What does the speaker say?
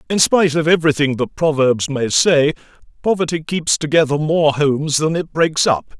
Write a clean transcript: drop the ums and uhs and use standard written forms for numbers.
In spite of everything the Proverbs may say, poverty keeps together more homes than it breaks up.